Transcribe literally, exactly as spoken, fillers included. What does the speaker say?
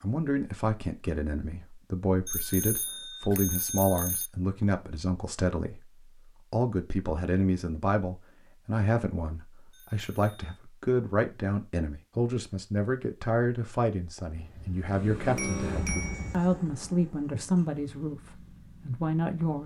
I'm wondering if I can't get an enemy, the boy proceeded, folding his small arms and looking up at his uncle steadily. All good people had enemies in the Bible, and I haven't one. I should like to have a good, right-down enemy. Soldiers must never get tired of fighting, Sonny, and you have your captain to help you. The child must sleep under somebody's roof, and why not yours?